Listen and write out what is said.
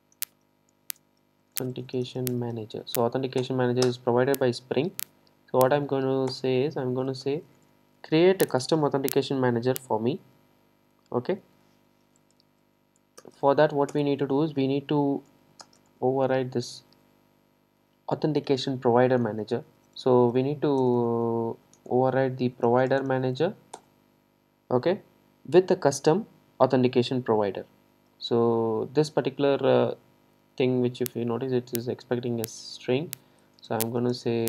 authentication manager. So authentication manager is provided by Spring. So what I'm going to say is I'm going to say create a custom authentication manager for me. Okay, for that what we need to do is we need to override this authentication provider manager. So we need to override the provider manager, okay, with the custom authentication provider. So this particular thing, which if you notice, it is expecting a string. So I'm going to say